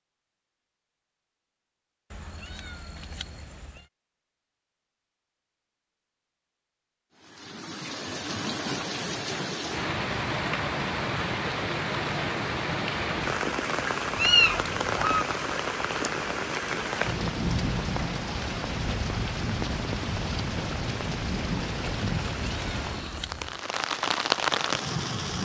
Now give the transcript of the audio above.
(no speech)